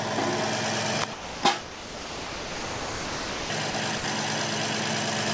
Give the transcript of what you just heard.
(no speech)